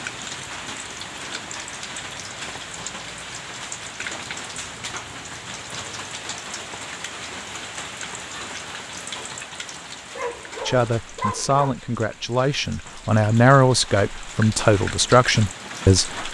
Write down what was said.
Each other in silent congratulation on our narrow escape from total destruction. As